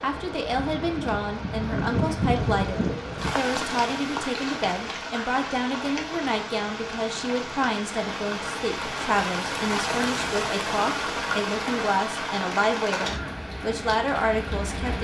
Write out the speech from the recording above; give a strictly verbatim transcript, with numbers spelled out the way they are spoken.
After the ale had been drawn and her uncle's pipe lighted, there was Toddy to be taken to bed and brought down again in her nightgown because she would cry instead of going to sleep. Travers, and was furnished with a clock, a looking glass, and a live waiter, which latter articles kept